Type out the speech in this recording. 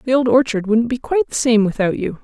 The old orchard wouldn't be quite the same without you.